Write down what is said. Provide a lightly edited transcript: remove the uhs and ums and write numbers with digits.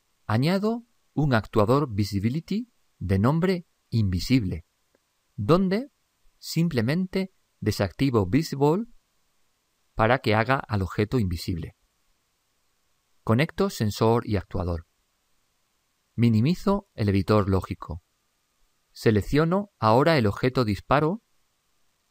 Añado un actuador visibility de nombre invisible, donde simplemente desactivo visible para que haga al objeto invisible. Conecto sensor y actuador. Minimizo el editor lógico. Selecciono ahora el objeto disparo